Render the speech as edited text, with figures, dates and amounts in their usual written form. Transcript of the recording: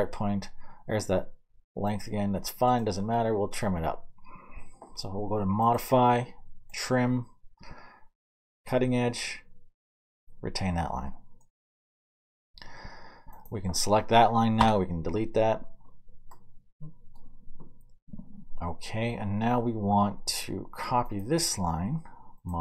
point. There's that length again. That's fine, doesn't matter. We'll trim it up. So we'll go to modify, trim, cutting edge, retain that line. We can select that line now. We can delete that. Okay, and now we want to copy this line.